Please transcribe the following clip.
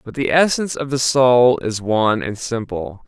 But the essence of the soul is one and simple.